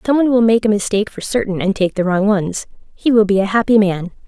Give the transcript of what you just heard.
Someone will make a mistake for certain and take the wrong ones. He will be a happy man.